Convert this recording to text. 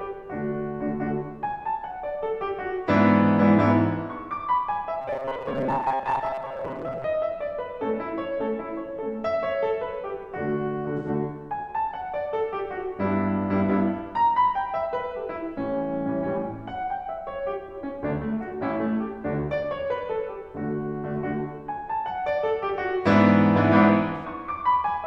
(no speech)